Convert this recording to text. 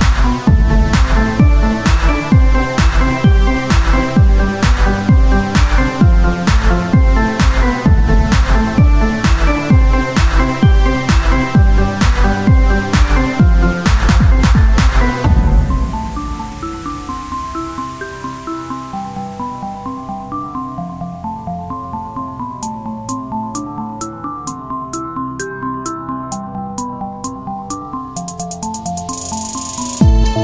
(no speech)